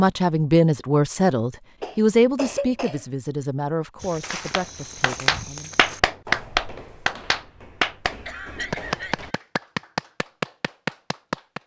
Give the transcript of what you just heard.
Much having been, as it were, settled, he was able to speak of his visit as a matter of course at the breakfast table.